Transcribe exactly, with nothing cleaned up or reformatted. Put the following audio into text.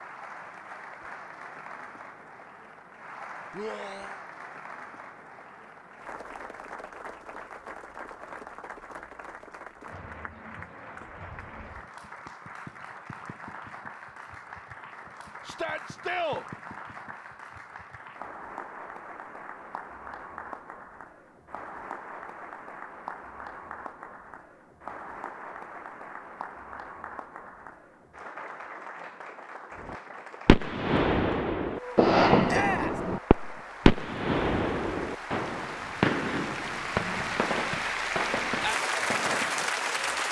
Stand still!